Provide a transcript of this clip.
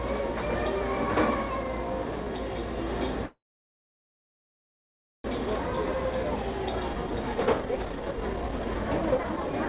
(no speech)